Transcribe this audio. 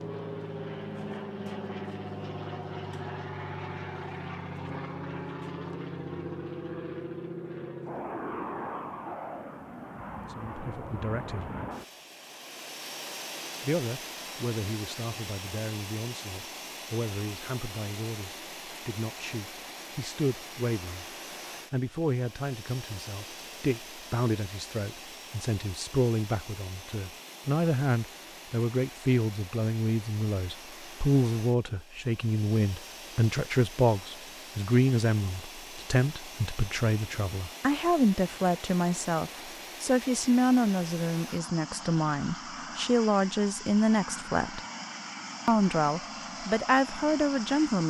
Perfectly directed. The other, whether he was startled by the daring of the onslaught, or whether he was hampered by his orders, did not shoot. He stood wavering, and before he had time to come to himself, Dick bounded at his throat and sent him sprawling backward on the turf. On either hand there were great fields of glowing reeds and willows, pools of water shaking in the wind, and treacherous bogs, as green as emerald, to tempt and to betray the traveller. I haven't a flat to myself. Sophie Semyonovna's room is next to mine. She lodges in the next flat. Scoundrel, but I've heard of a gentleman